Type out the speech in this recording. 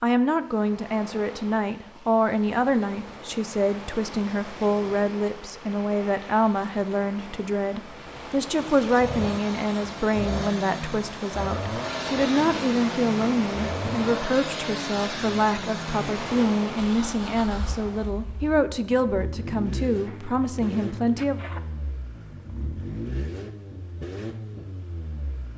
"I am not going to answer it tonight, or any other night," she said, twisting her full red lips in a way that Alma had learned to dread. Mischief was ripening in Anna's brain when that twist was out. She did not even feel lonely, and reproached herself for lack of proper feeling in missing Anna so little. He wrote to Gilbert to come too, promising him plenty of